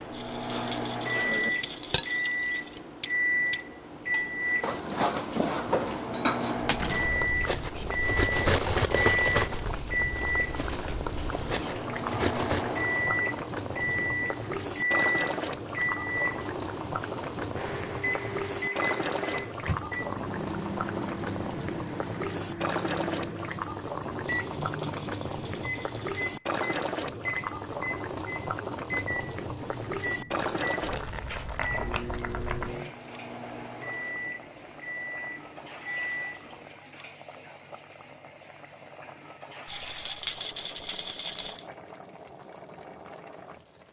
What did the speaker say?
(no speech)